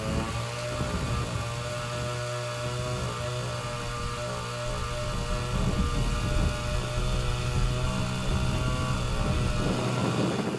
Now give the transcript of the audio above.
(no speech)